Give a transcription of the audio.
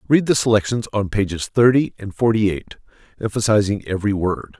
Read the selections on pages 30 and 48, emphasizing every word.